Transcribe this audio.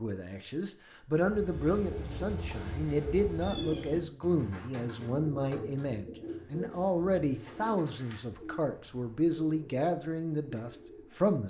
with ashes, but under the brilliant sunshine it did not look as gloomy as one might imagine, and already thousands of carts were busily gathering the dust from the